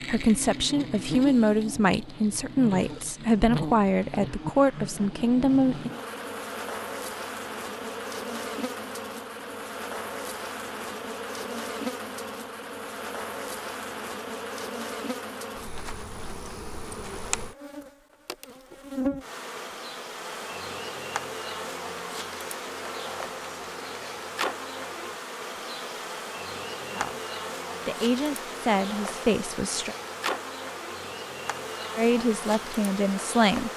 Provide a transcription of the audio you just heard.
Her conception of human motives might, in certain lights, have been acquired at the court of some kingdom of... The agent said his face was straight. Buried his left hand in a sling.